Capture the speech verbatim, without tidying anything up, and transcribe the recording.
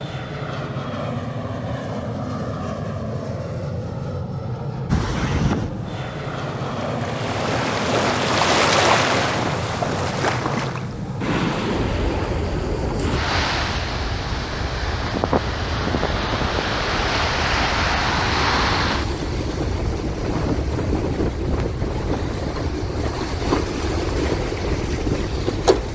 (no speech)